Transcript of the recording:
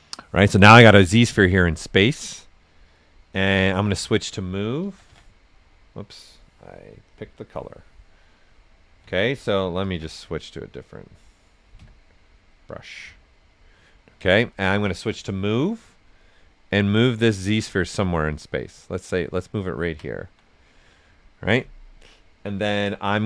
Right, so now I got a z-sphere here in space. And I'm going to switch to move. Whoops, I picked the color. Okay, so let me just switch to a different brush. Okay, and I'm going to switch to move and move this z-sphere somewhere in space. Let's move it right here. Right? And then I'm